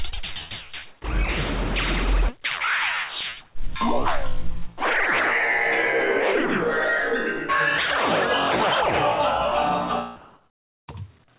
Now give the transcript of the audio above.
(no speech)